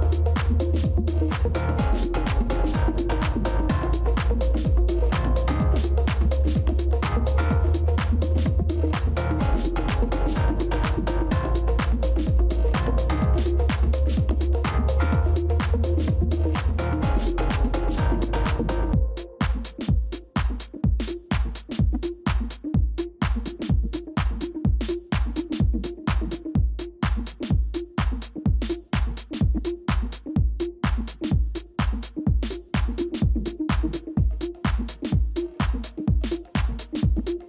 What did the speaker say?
(no speech)